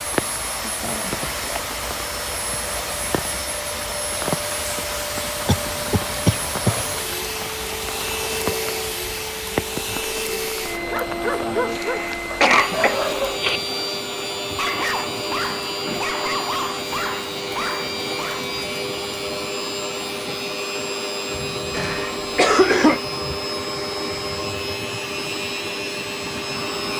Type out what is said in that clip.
(no speech)